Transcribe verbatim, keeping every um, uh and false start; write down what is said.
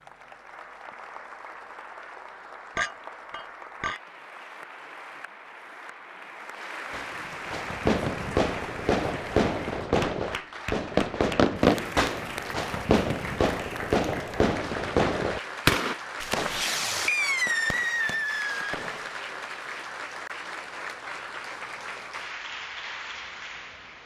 (no speech)